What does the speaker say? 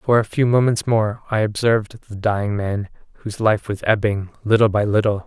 For a few moments more I observed the dying man, whose life was ebbing little by little